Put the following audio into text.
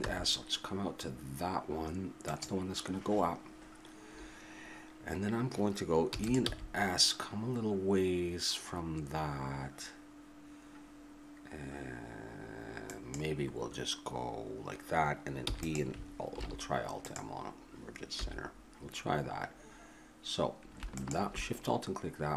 S. Let's come out to that one. That's the one that's going to go up. And then I'm going to go E and S, come a little ways from that. And maybe we'll just go like that, and then E and we'll try Alt M on it. Merge it center. We'll try that. So that Shift Alt and click that.